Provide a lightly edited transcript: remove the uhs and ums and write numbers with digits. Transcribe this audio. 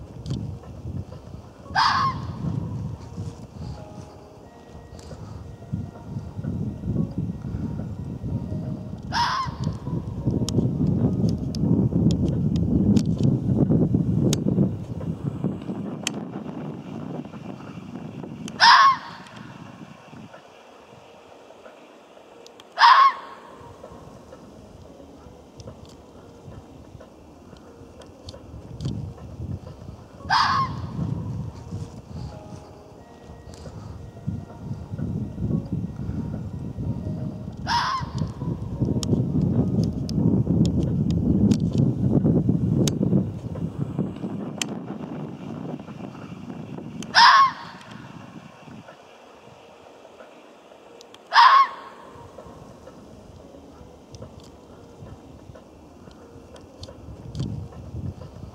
(no speech)